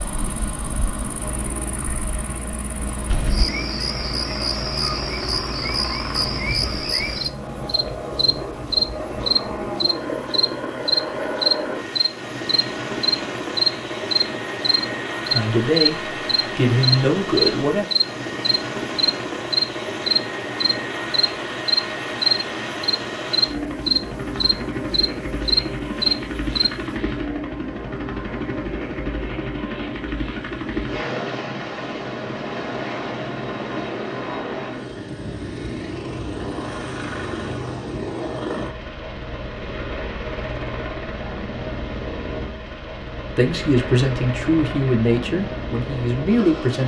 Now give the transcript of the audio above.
And today did him no good whatever. Thinks he is presenting true human nature when he is merely presenting